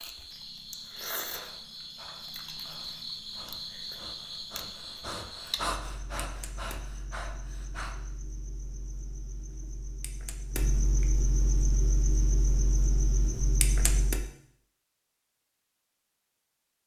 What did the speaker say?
(no speech)